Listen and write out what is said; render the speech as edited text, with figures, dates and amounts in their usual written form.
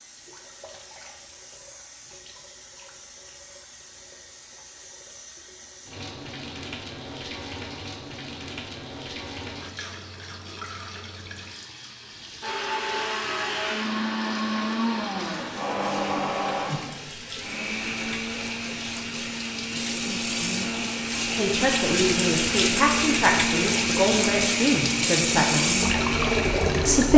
They trust that you can escape past interactions to the Golden Branch soon, said the Sentinel.